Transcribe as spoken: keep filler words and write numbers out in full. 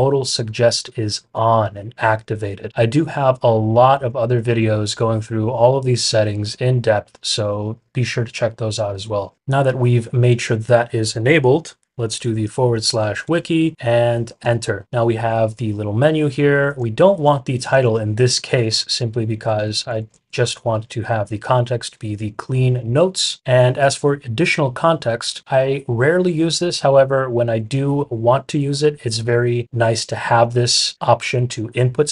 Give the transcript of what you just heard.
Modal Suggest is on and activated. I do have a lot of other videos going through all of these settings in depth, so be sure to check those out as well. Now that we've made sure that is enabled, let's do the forward slash wiki and enter. Now we have the little menu here. We don't want the title in this case simply because I just want to have the context be the clean notes. And as for additional context, I rarely use this. However, when I do want to use it, it's very nice to have this option to input